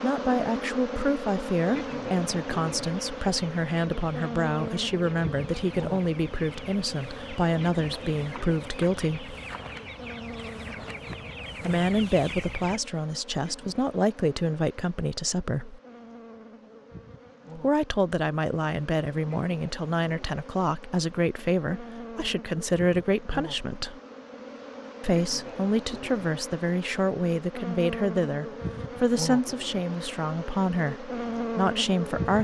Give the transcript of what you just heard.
"Not by actual proof, I fear," answered Constance, pressing her hand upon her brow as she remembered that he could only be proved innocent by another's being proved guilty. A man in bed with a plaster on his chest was not likely to invite company to supper. Were I told that I might lie in bed every morning until 9 or 10 o'clock as a great favour, I should consider it a great punishment. Face, only to traverse the very short way that conveyed her thither, for the sense of shame was strong upon her, not shame for Arthur,